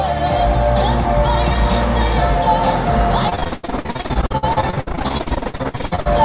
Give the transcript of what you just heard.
(no speech)